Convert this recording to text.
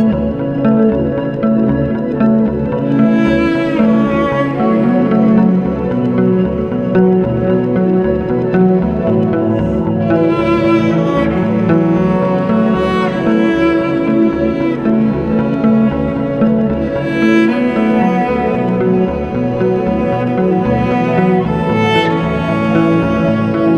(no speech)